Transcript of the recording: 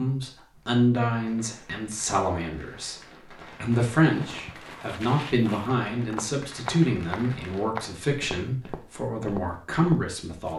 undines, and salamanders, and the French have not been behind in substituting them in works of fiction for other more cumbrous mythologies.